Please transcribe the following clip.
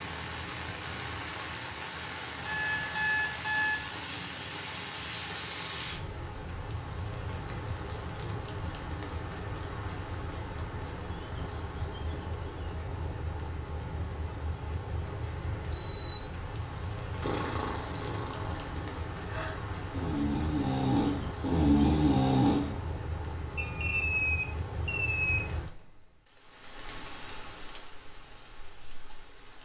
(no speech)